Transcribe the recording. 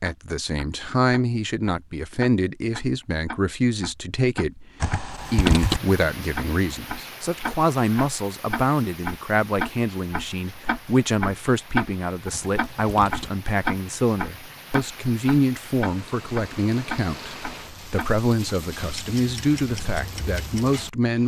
At the same time, he should not be offended if his bank refuses to take it, even without giving reasons. Such quasi-muscles abounded in the crab-like handling machine, which on my first peeping out of the slit, I watched unpacking the cylinder. Most convenient form for collecting an account. The prevalence of the custom is due to the fact that most men